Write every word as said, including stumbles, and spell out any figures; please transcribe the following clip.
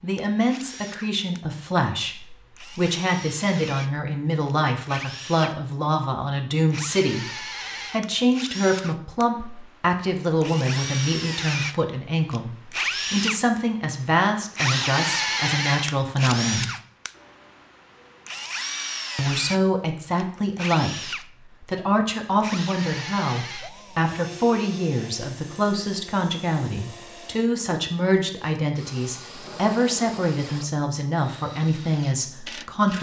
The immense accretion of flesh, which had descended on her in middle life like a flood of lava on a doomed city, had changed her from a plump, active little woman with a neatly turned foot and ankle into something as vast and august as a natural phenomenon. They were so exactly alike that Archer often wondered how, after forty years of the closest conjugality, two such merged identities ever separated themselves enough for anything as contra